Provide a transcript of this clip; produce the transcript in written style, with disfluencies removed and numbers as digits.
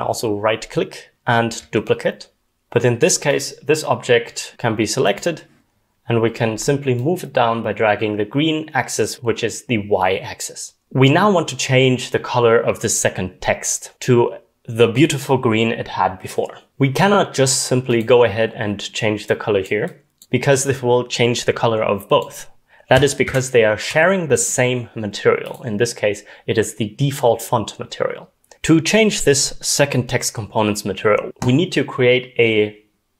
Also right click and duplicate. But in this case, this object can be selected and we can simply move it down by dragging the green axis, which is the Y axis. We now want to change the color of the second text to the beautiful green it had before. We cannot just simply go ahead and change the color here, because this will change the color of both. That is because they are sharing the same material. In this case, it is the default font material. To change this second text component's material, we need to create a